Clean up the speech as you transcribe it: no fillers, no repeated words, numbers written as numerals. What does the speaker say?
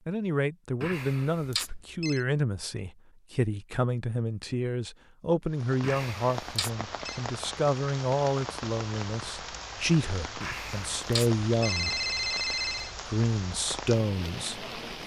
At any rate, there would have been none of this peculiar intimacy. Kitty coming to him in tears, opening her young heart to him, and discovering all its loneliness. Cheat her and stay young. Green stones.